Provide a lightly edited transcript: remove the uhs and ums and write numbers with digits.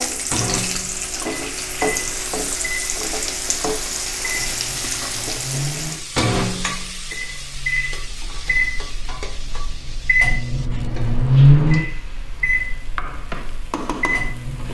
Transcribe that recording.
(no speech)